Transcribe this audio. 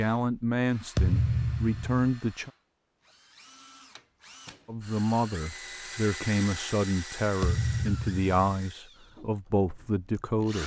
gallant Manston returned the child of the mother. There came a sudden terror into the eyes of both the Dakota.